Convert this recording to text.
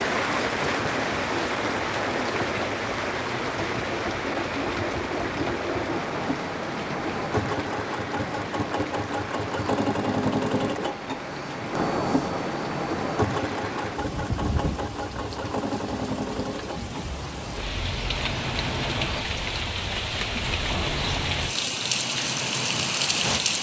(no speech)